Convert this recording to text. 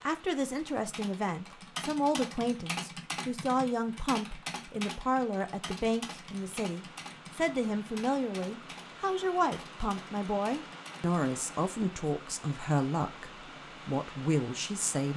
After this interesting event, some old acquaintance, who saw young Pump in the parlor at the bank in the city, said to him familiarly, "How's your wife, Pump, my boy?" Norris often talks of her luck. What will she say